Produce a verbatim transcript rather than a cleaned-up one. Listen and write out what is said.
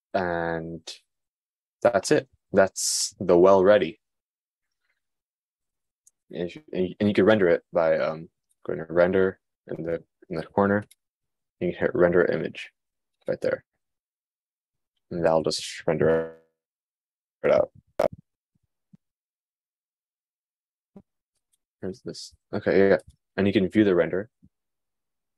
And that's it. That's the well ready. And you, and you can render it by um, going to render in the in the corner. You can hit render image right there. And that'll just render it out. Here's this. Okay, yeah. And you can view the render.